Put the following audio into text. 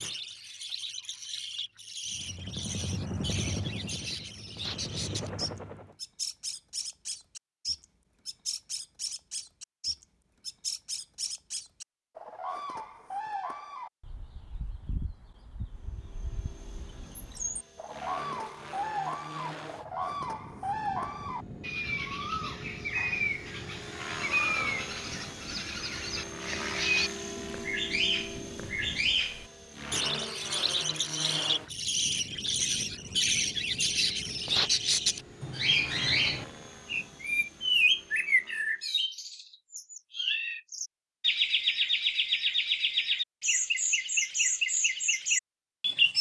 (no speech)